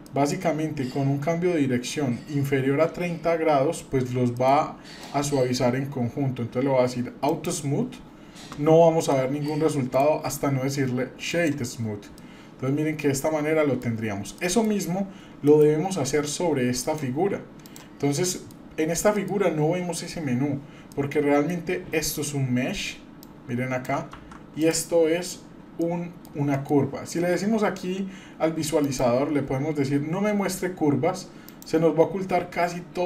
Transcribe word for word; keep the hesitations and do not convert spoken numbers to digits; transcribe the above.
Básicamente con un cambio de dirección inferior a treinta grados, pues los va a suavizar en conjunto. Entonces le voy a decir Auto Smooth. No vamos a ver ningún resultado hasta no decirle Shade Smooth. Entonces miren que de esta manera lo tendríamos. Eso mismo lo debemos hacer sobre esta figura. Entonces en esta figura no vemos ese menú, porque realmente esto es un mesh, miren acá, y esto es un, una curva. Si le decimos aquí al visualizador, le podemos decir no me muestre curvas, se nos va a ocultar casi todo